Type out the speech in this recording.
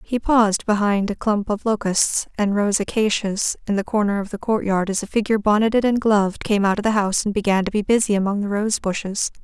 He paused behind a clump of locusts and rose acacias in the corner of the courtyard as a figure bonneted and gloved came out of the house and began to be busy among the rose bushes.